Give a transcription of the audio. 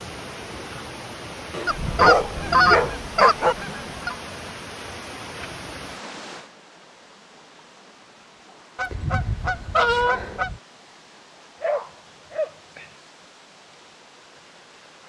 (no speech)